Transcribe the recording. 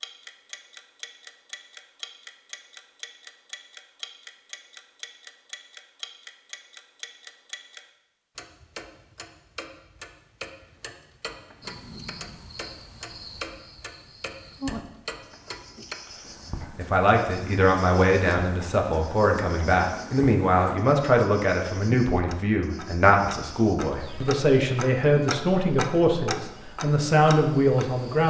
If I liked it, either on my way down into Suffolk or in coming back. In the meanwhile, you must try to look at it from a new point of view, and not as a schoolboy. Conversation, they heard the snorting of horses and the sound of wheels on the ground.